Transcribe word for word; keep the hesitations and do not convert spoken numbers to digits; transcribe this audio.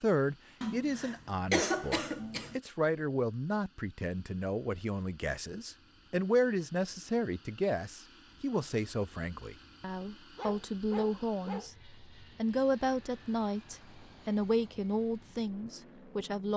Third, it is an honest book. Its writer will not pretend to know what he only guesses, and where it is necessary to guess, he will say so frankly. Now, how to blow horns, and go about at night, and awaken old things which have